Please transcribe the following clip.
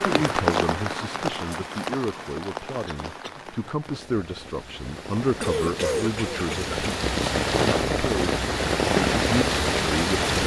He told them his suspicion that the Iroquois were plotting to compass their destruction under cover of overtures of peace and